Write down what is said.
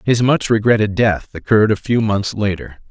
His much-regretted death occurred a few months later.